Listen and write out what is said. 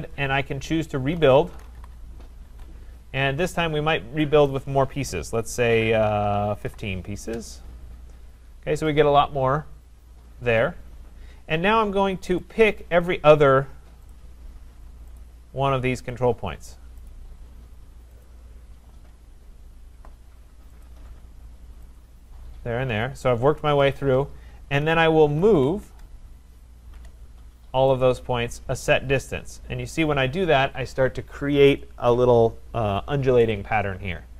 and I can choose to rebuild. And this time we might rebuild with more pieces. Let's say 15 pieces. Okay, so we get a lot more there. And now I'm going to pick every other one of these control points. There and there. So I've worked my way through. And then I will move all of those points a set distance. And you see when I do that, I start to create a little undulating pattern here.